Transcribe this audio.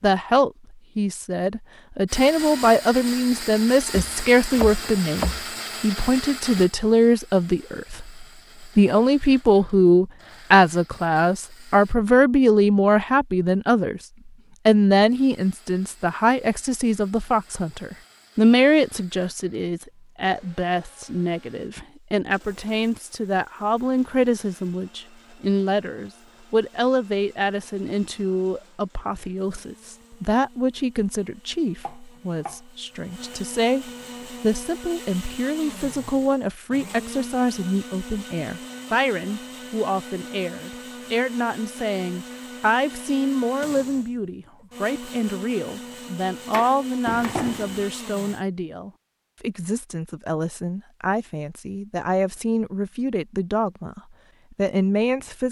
"The help," he said, "attainable by other means than this is scarcely worth the name." He pointed to the tillers of the earth. The only people who, as a class, are proverbially more happy than others. And then he instanced the high ecstasies of the fox hunter. The merit suggested is, at best, negative, and appertains to that hobbling criticism which, in letters, would elevate Addison into apotheosis. That which he considered chief was, strange to say, the simple and purely physical one of free exercise in the open air. Byron, who often erred not in saying, "I've seen more living beauty, ripe and real, than all the nonsense of their stone ideal." Existence of Ellison, I fancy that I have seen refuted the dogma that in man's